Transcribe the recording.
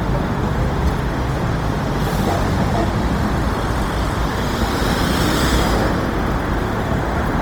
(no speech)